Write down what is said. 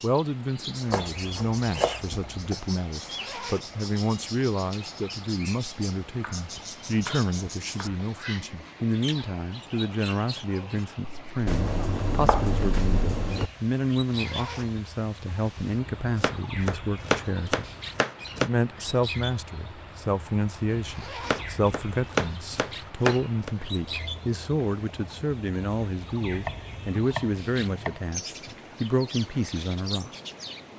Well did Vincent know that he was no match for such a diplomatist, but having once realized that the duty must be undertaken, he determined that there should be no flinching. In the meantime, through the generosity of Vincent's friends, hospitals were being built, and men and women were offering themselves to help in any capacity in this work of charity. It meant self-mastery, self-renunciation, self-forgetfulness, total and complete. His sword, which had served him in all his duels, and to which he was very much attached, he broke in pieces on a rock.